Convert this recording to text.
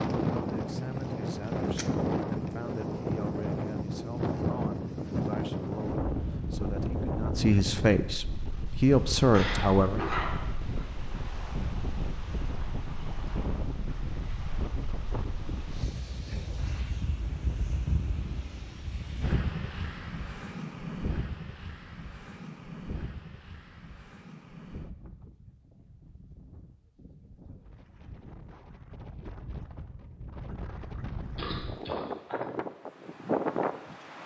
They examined his allergy and found that he already had his helmet on and the visor lowered so that he could not see his face. He observed, however,